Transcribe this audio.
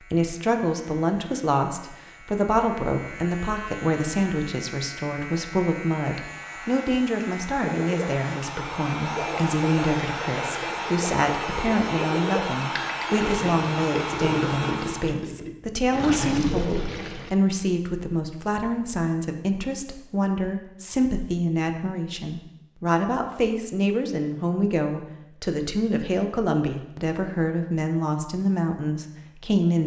In his struggles the lunch was lost, for the bottle broke, and the pocket where the sandwiches were stored was full of mud. "No danger of my starving, is there?" whispered Corney, as he leaned over to Chris, who sat, apparently on nothing, with his long legs dangling into space. The tale was soon told, and received with the most flattering signs of interest, wonder, sympathy, and admiration. "Right about face, neighbours, and home we go, to the tune of 'Hail Columby.'" "Ever heard of men lost in the mountains?" came in